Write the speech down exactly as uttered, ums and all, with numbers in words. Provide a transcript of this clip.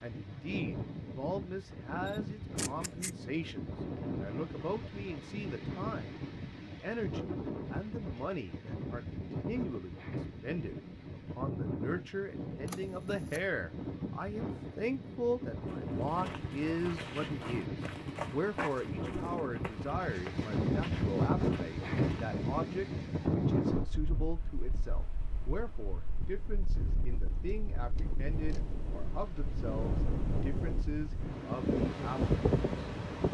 And indeed, baldness has its compensations. When I look about me and see the time, the energy, and the money that are continually expended upon the nurture and tending of the hair, I am thankful that my lot is what it is. Wherefore each power desires my natural appetite, that object which is suitable to itself. Wherefore, differences in the thing apprehended are of themselves differences of the appetite.